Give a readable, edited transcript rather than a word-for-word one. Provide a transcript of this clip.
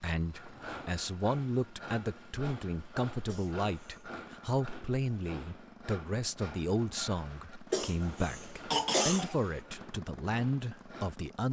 And as one looked at the twinkling, comfortable light, how plainly the rest of the old song came back. And for it to the land of the